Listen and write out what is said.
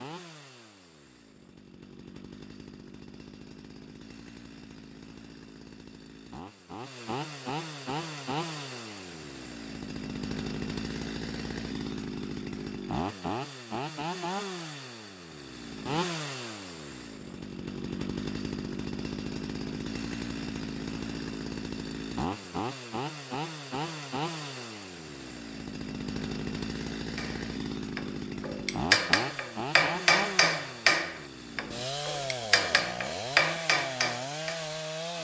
(no speech)